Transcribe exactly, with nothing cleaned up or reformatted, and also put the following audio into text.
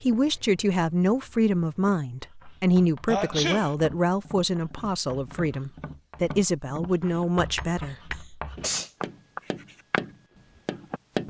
He wished her to have no freedom of mind, and he knew perfectly well that Ralph was an apostle of freedom, that Isabel would know much better.